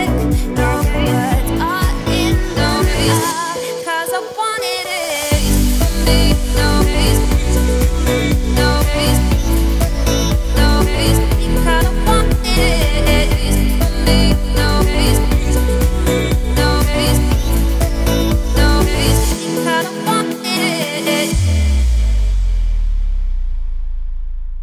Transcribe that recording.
(no speech)